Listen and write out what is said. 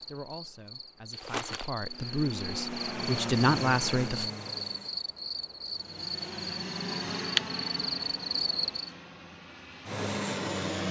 There were also, as a class apart, the bruisers, which did not lacerate the